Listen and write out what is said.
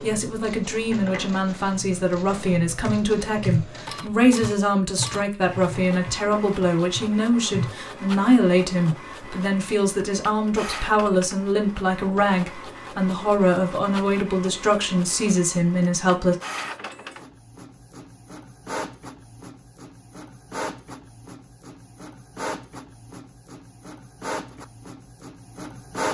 Yes, it was like a dream in which a man fancies that a ruffian is coming to attack him, and raises his arm to strike that ruffian a terrible blow which he knows should annihilate him, but then feels that his arm drops powerless and limp like a rag, and the horror of unavoidable destruction seizes him in his helpless...